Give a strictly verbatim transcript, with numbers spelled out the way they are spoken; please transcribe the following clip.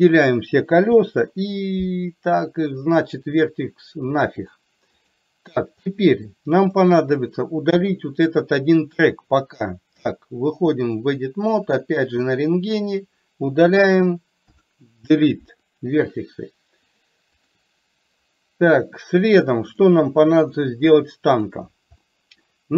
теряем все колеса и так, значит, вертекс нафиг. Так, теперь нам понадобится удалить вот этот один трек пока. Так, выходим в Edit Mode, опять же на рентгене, удаляем Delete вертексы. Так, следом, что нам понадобится сделать с танком?